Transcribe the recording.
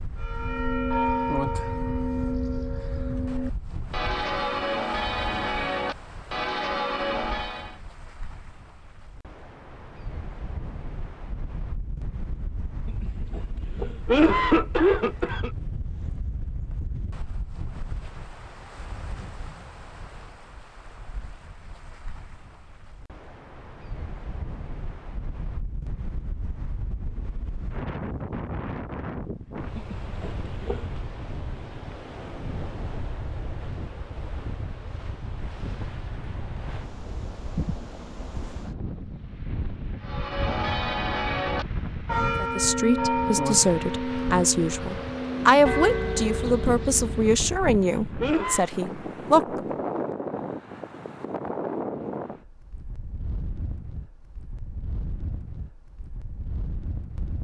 От. The street is deserted, as usual. "I have waked you for the purpose of reassuring you," said he. "Look."